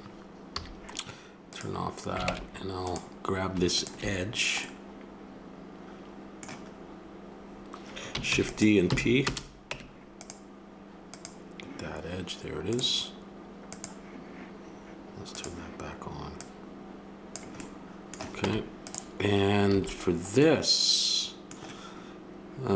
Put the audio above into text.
Turn off that, and I'll grab this edge. Shift D and P. That edge, there it is. Let's turn that back on. Okay, and for this,